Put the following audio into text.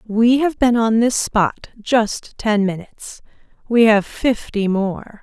We have been on this spot just 10 minutes. We have 50 more.